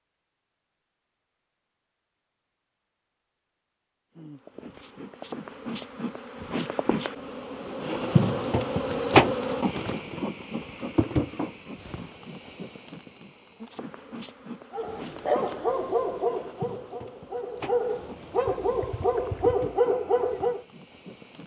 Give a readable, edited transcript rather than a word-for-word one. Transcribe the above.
(no speech)